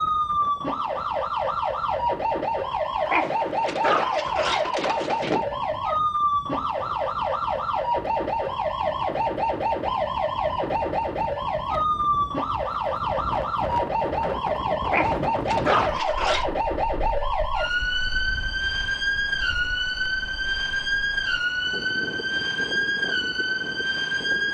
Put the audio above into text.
(no speech)